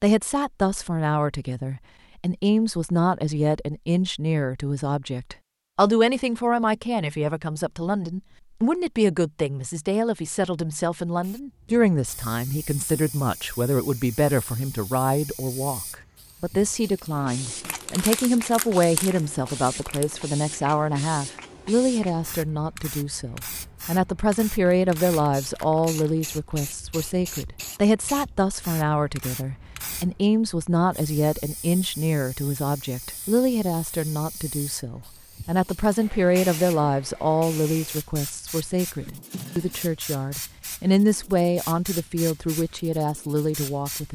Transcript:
They had sat thus for an hour together, and Eames was not as yet an inch nearer to his object. "I'll do anything for him I can if he ever comes up to London. Wouldn't it be a good thing, Mrs. Dale, if he settled himself in London?" During this time he considered much whether it would be better for him to ride or walk. But this he declined, and taking himself away, hid himself about the place for the next hour and a half. Lily had asked her not to do so, and at the present period of their lives all Lily's requests were sacred. They had sat thus for an hour together, and Eames was not as yet an inch nearer to his object. Lily had asked her not to do so, and at the present period of their lives all Lily's requests were sacred. To the churchyard, and in this way on to the field through which he had asked Lily to walk with him.